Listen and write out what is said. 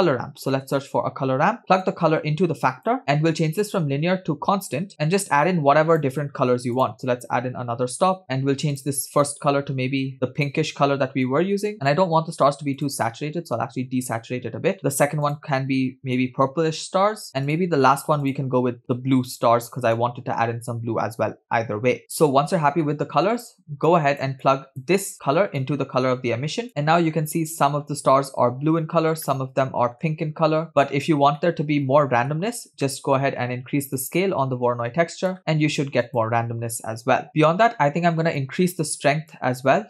color ramp. So let's search for a color ramp, plug the color into the factor, and we'll change this from linear to constant and just add in whatever different colors you want. So let's add in another stop, and we'll change this first color to maybe the pinkish color that we were using. And I don't want the stars to be too saturated, so I'll actually desaturate it a bit. The second one can be maybe purplish stars, and maybe the last one we can go with the blue stars because I wanted to add in some blue as well, either way. So once you're happy with the colors, go ahead and plug this color into the color of the emission. And now you can see some of the stars are blue in color, some of them are pink in color. But if you want there to be more randomness, just go ahead and increase the scale on the Voronoi texture and you should get more randomness as well. Beyond that, I think I'm going to increase the strength as well